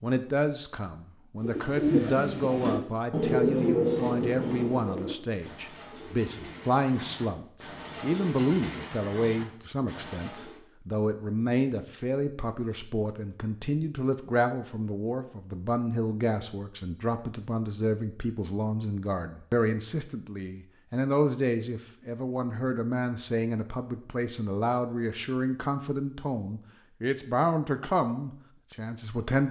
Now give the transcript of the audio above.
When it does come, when the curtain does go up, I tell you, you'll find every one on the stage busy, flying slumped. Even ballooning fell away to some extent, though it remained a fairly popular sport and continued to lift gravel from the wharf of the Bun Hill Gas Works and drop it upon deserving people's lawns and gardens very insistently. And in those days, if ever one heard a man saying in a public place in a loud, reassuring, confident tone, "It's bound to come," the chances were 10